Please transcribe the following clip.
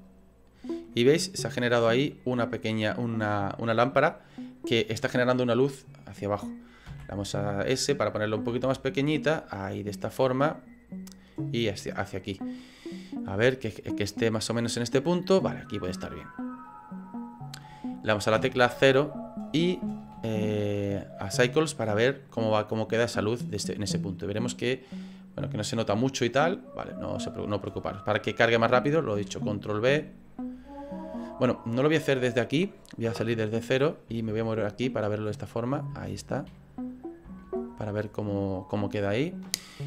Y veis, se ha generado ahí una lámpara que está generando una luz hacia abajo. Le damos a S para ponerla un poquito más pequeñita, ahí de esta forma, y hacia aquí. A ver, que esté más o menos en este punto. Vale, aquí puede estar bien. Le damos a la tecla 0 y a Cycles para ver cómo queda esa luz en ese punto. Veremos que, bueno, que no se nota mucho y tal. Vale, no preocuparos. Para que cargue más rápido, lo he dicho, control B. Bueno, no lo voy a hacer desde aquí. Voy a salir desde 0 y me voy a mover aquí para verlo de esta forma. Ahí está. Para ver cómo queda ahí.